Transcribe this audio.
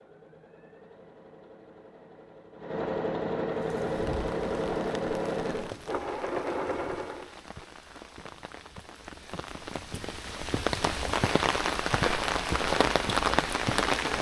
(no speech)